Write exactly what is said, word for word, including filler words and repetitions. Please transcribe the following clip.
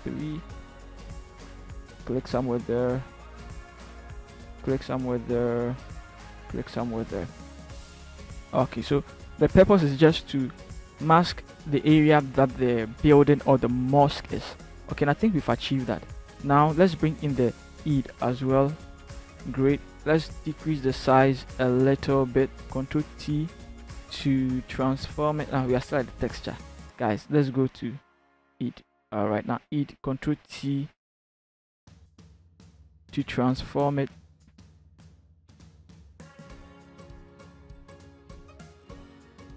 three. Click somewhere there. Click somewhere there. Click somewhere there. Okay, so the purpose is just to mask the area that the building or the mosque is. Okay, and I think we've achieved that. Now let's bring in the Eid as well. Great. Let's decrease the size a little bit. Control T to transform it. Now we are still at the texture. Guys, let's go to Eid. Alright, now Eid, Control T to transform it.